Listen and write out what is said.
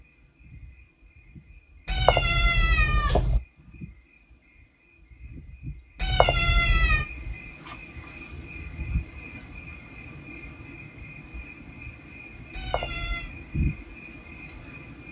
(no speech)